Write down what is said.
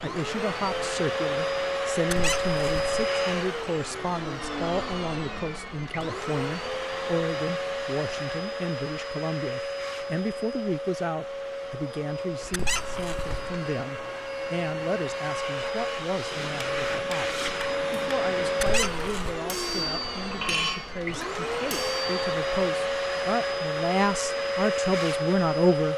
I issued a hot circular sending it to more than 600 correspondents all along the coast in California, Oregon, Washington, and British Columbia. And before the week was out, I began to receive samples from them and letters asking what was the matter with the hops. Before I was quite in the room, they all stood up and began to praise and hate each of the posts. But alas, our troubles were not over.